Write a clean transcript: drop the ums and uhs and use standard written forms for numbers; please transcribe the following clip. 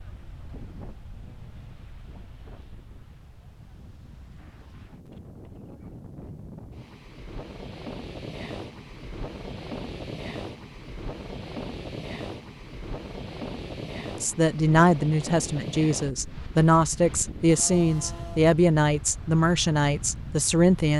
That denied the New Testament Jesus, the Gnostics, the Essenes, the Ebionites, the Marcionites, the Cerinthians,